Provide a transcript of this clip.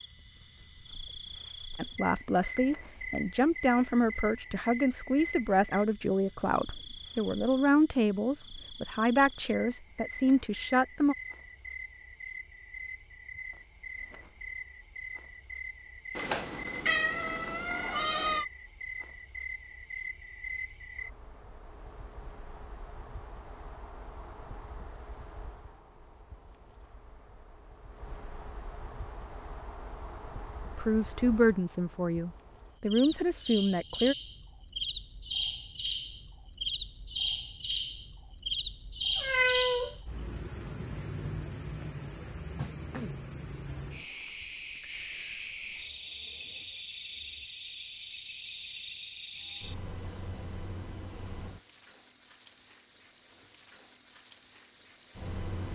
laughed Leslie, and jumped down from her perch to hug and squeeze the breath out of Julia Cloud. There were little round tables with high-backed chairs that seemed to shut them proves too burdensome for you. The rooms had assumed that clear